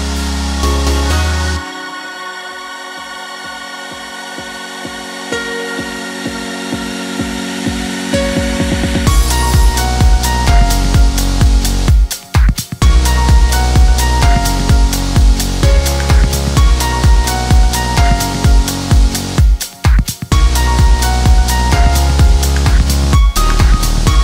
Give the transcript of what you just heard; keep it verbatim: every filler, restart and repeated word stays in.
(no speech)